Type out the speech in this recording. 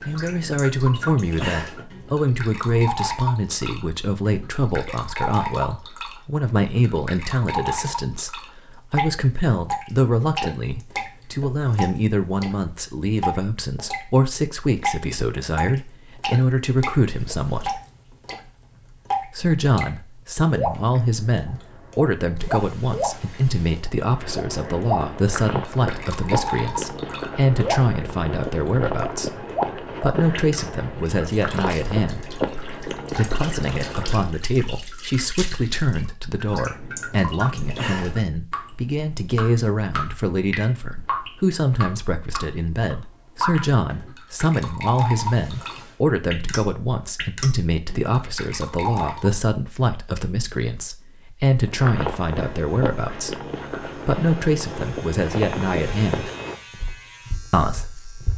I am very sorry to inform you that, owing to a grave despondency which of late troubled Oscar Otwell, one of my able and talented assistants, I was compelled, though reluctantly, to allow him either 1 month's leave of absence, or 6 weeks if he so desired, in order to recruit him somewhat. Sir John, summoning all his men, ordered them to go at once and intimate to the officers of the law the sudden flight of the miscreants, and to try and find out their whereabouts. But no trace of them was as yet nigh at hand. Depositing it upon the table, she swiftly turned to the door, and locking it from within, began to gaze around for Lady Dunfern, who sometimes breakfasted in bed. Sir John, summoning all his men, ordered them to go at once and intimate to the officers of the law the sudden flight of the miscreants, and to try and find out their whereabouts. But no trace of them was as yet nigh at hand. Pause.